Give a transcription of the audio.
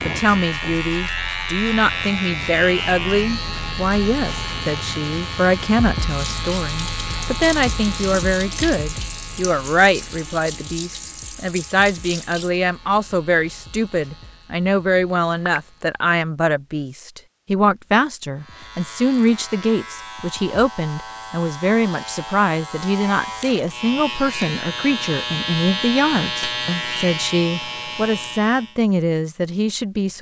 But tell me, Beauty, do you not think me very ugly?" "Why, yes," said she, "for I cannot tell a story. But then I think you are very good." "You are right," replied the Beast, "and besides being ugly I am also very stupid. I know very well enough that I am but a beast." He walked faster, and soon reached the gates, which he opened, and was very much surprised that he did not see a single person or creature in any of the yards. "Oh," said she, "what a sad thing it is that he should be so